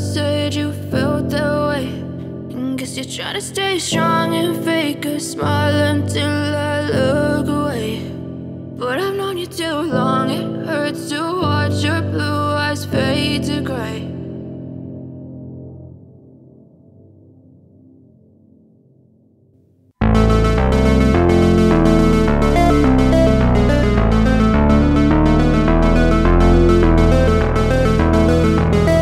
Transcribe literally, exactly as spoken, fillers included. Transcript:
Said you felt that way, and guess you're trying to stay strong and fake a smile until I look away. But I've known you too long, it hurts to watch your blue eyes fade to gray.